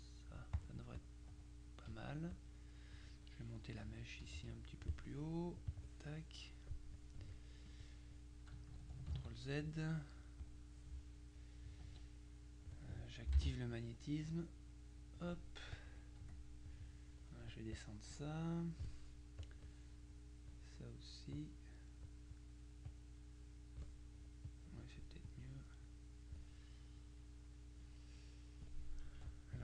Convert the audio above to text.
Ça devrait être pas mal. Je vais monter la mèche ici un petit peu plus haut. Tac. CTRL Z. J'active le magnétisme. Hop. Je vais descendre ça. Ça aussi. Ouais, c'est peut-être mieux.